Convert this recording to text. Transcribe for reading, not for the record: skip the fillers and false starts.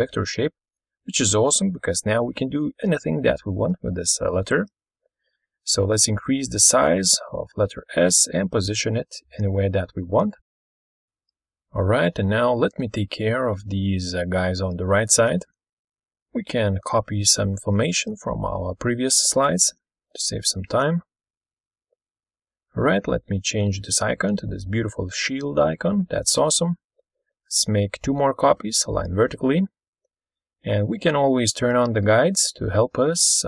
vector shape, which is awesome because now we can do anything that we want with this letter. So let's increase the size of letter S and position it in a way that we want. Alright, and now let me take care of these guys on the right side. We can copy some information from our previous slides to save some time. Alright, let me change this icon to this beautiful shield icon. That's awesome. Let's make 2 more copies, align vertically. And we can always turn on the guides to help us